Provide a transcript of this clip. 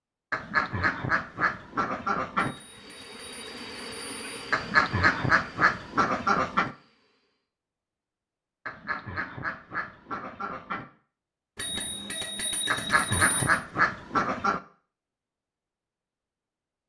(no speech)